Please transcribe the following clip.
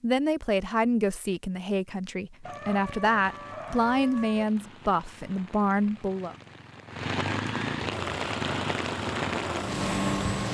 Then they played hide-and-go-seek in the hay country, and after that, blind man's buff in the barn below.